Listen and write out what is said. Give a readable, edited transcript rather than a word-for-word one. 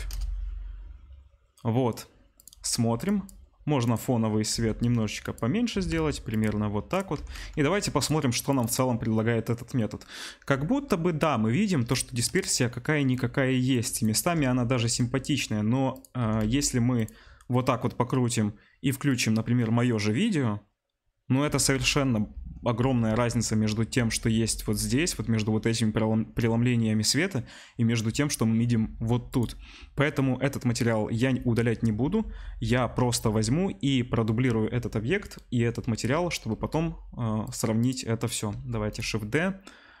Вот, смотрим. Можно фоновый свет немножечко поменьше сделать, примерно вот так вот. И давайте посмотрим, что нам в целом предлагает этот метод. Как будто бы, да, мы видим то, что дисперсия какая-никакая есть. Местами она даже симпатичная, но если мы вот так вот покрутим и включим, например, мое же видео, ну это совершенно огромная разница между тем, что есть вот здесь, вот между вот этими преломлениями света, и между тем, что мы видим вот тут. Поэтому этот материал я удалять не буду, я просто возьму и продублирую этот объект и этот материал, чтобы потом сравнить это все. Давайте Shift-D,